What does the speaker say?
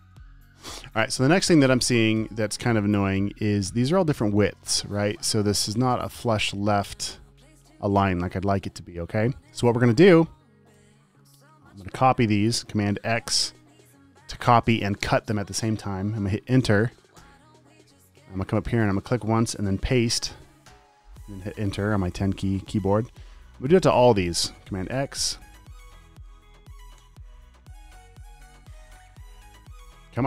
All right, so the next thing that I'm seeing that's kind of annoying is these are all different widths, right? So this is not a flush left align like I'd like it to be, okay? So what we're gonna do, I'm gonna copy these, Command X to copy and cut them at the same time. I'm gonna hit Enter. I'm gonna come up here and I'm gonna click once and then paste, and then hit Enter on my 10 key keyboard. We'll do it to all these, Command X.